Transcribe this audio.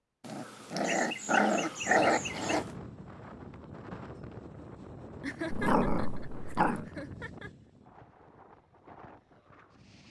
(no speech)